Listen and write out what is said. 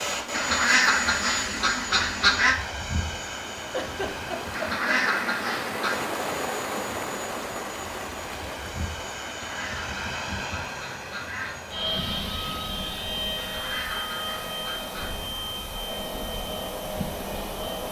(no speech)